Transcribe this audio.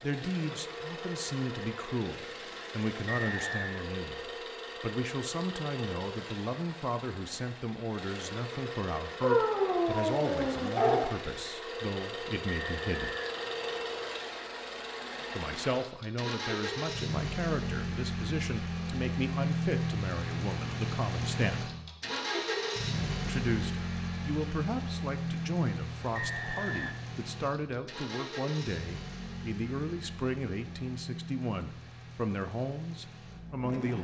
Their deeds often seem to be cruel, and we cannot understand their meaning. But we shall sometime know that the loving Father who sent them orders nothing for our hurt, but has always a noble purpose, though it may be hidden. For myself, I know that there is much in my character and disposition to make me unfit to marry a woman of the common stamp. Introduced, you will perhaps like to join a frost party that started out to work one day in the early spring of 1861 from their homes among the